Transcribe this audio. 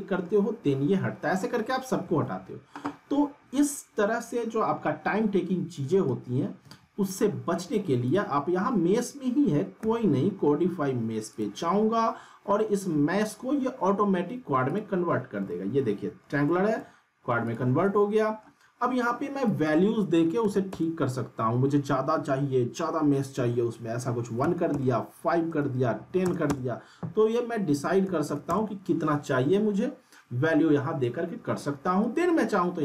करते हो देन ये हटता है, ऐसे करके आप सबको हटाते हो। तो इस तरह से जो आपका टाइम टेकिंग चीजें होती हैं उससे बचने के लिए आप यहाँ मेश में ही है, कोई नहीं, कोडिफाई मेश पे जाऊंगा और इस मैश को ये ऑटोमेटिक क्वाड में कन्वर्ट कर देगा। ये देखिए ट्रायंगुलर है, क्वाड में कन्वर्ट हो गया। अब यहाँ पे मैं वैल्यूज देके उसे ठीक कर सकता हूँ, मुझे ज्यादा चाहिए, ज्यादा मेश चाहिए उसमें, ऐसा कुछ 1 कर दिया, 5 कर दिया, 10 कर दिया, तो ये मैं डिसाइड कर सकता हूँ कि कितना चाहिए मुझे, वैल्यू यहाँ देकर के कर सकता हूँ। देन मैं चाहूँ तो